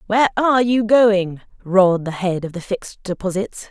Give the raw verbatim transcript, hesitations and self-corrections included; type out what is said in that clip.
"Where are you going?" roared the head of the fixed deposits.